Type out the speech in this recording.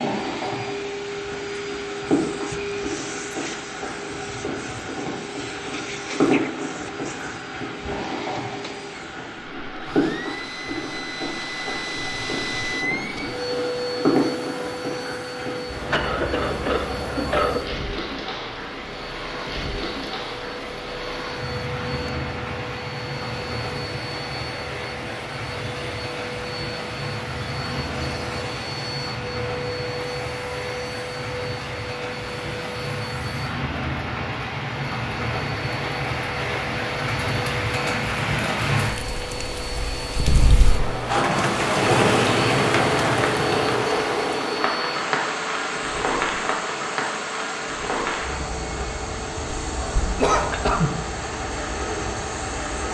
(no speech)